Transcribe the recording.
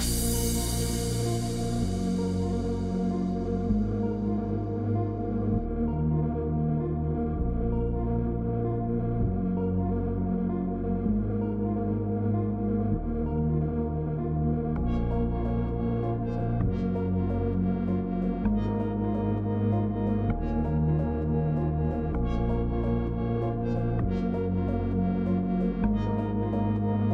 (no speech)